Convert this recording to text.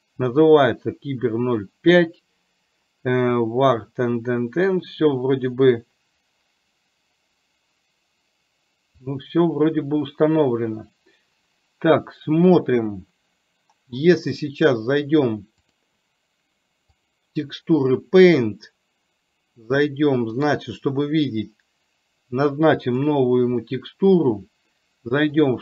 Называется Кибер 0.5. Var ten. Все вроде бы. Ну, все вроде бы установлено. Так, смотрим. Если сейчас зайдем в текстуры Paint, зайдем, значит, чтобы видеть, назначим новую ему текстуру, зайдем в